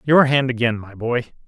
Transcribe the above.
Your hand again, my boy.